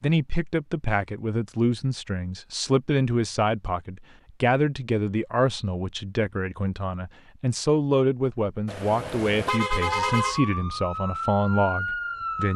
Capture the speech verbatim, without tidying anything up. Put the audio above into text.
Then he picked up the packet with its loosened strings, slipped it into his side pocket, gathered together the arsenal which should decorate Quintana, and so loaded with weapons, walked away a few paces and seated himself on a fallen log.